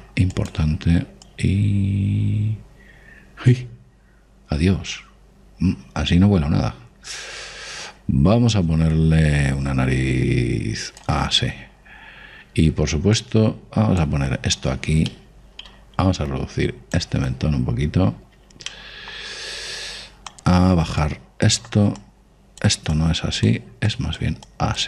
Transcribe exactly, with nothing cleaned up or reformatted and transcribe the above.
importante y... ¡Ay! Adiós. Así no vuelo nada. Vamos a ponerle una nariz así. Y por supuesto vamos a poner esto aquí. Vamos a reducir este mentón un poquito. A bajar esto. Esto no es así, es más bien así.